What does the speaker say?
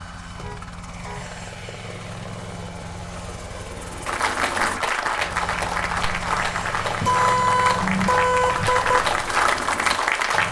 (no speech)